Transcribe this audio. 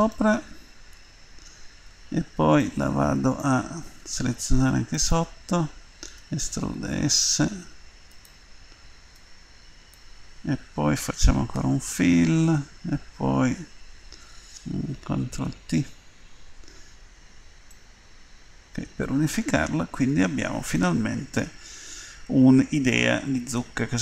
sopra e poi la vado a selezionare anche sotto, estrude S e poi facciamo ancora un fill e poi un CTRL T. Okay, per unificarla, quindi abbiamo finalmente un'idea di zucca che